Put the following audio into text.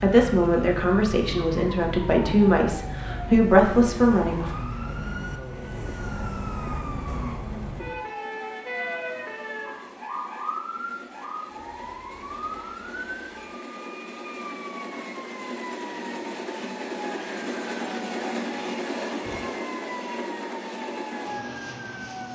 At this moment their conversation was interrupted by 2 mice, who, breathless from running,